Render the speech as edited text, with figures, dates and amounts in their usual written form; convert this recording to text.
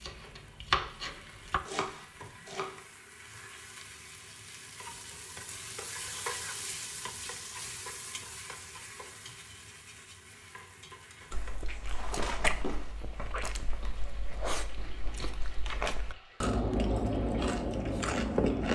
(no speech)